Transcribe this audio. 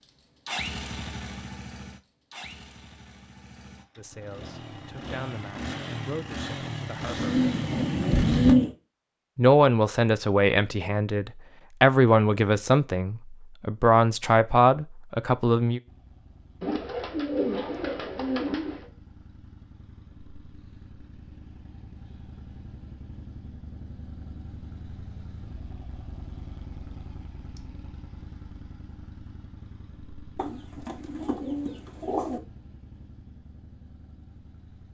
The sails, took down the mast, and rowed the ship into the harbor. "No one will send us away empty-handed. Everyone will give us something. A bronze tripod, a couple of